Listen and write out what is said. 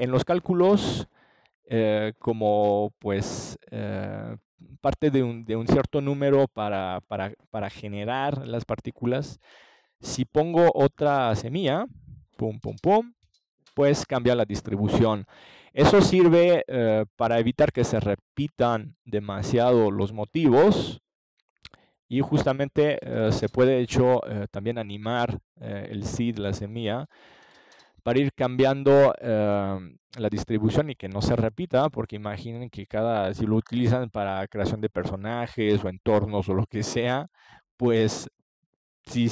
En los cálculos, como pues parte de un cierto número para generar las partículas, si pongo otra semilla, pum, pum, pum, pues cambia la distribución. Eso sirve para evitar que se repitan demasiado los motivos y justamente se puede, de hecho, también animar el seed, la semilla, para ir cambiando la distribución y que no se repita, porque imaginen que si lo utilizan para creación de personajes o entornos o lo que sea, pues si